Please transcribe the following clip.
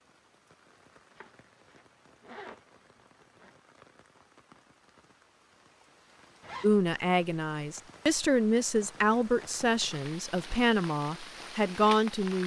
Una agonized. Mr. and Mrs. Albert Sessions of Panama had gone to New